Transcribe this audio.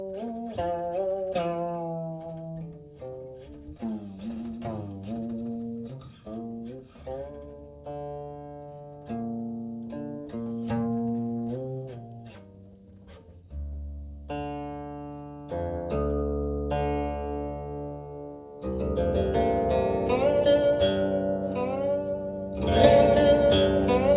(no speech)